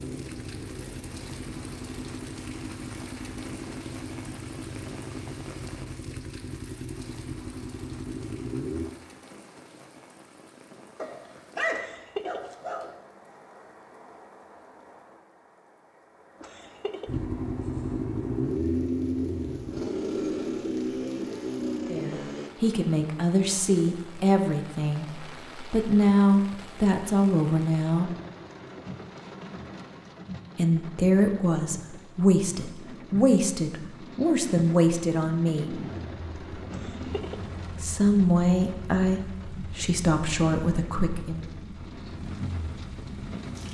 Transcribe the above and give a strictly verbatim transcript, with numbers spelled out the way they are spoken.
He could make others see everything, but now that's all over now. And there it was, wasted, wasted, worse than wasted on me. Some way I... She stopped short with a quick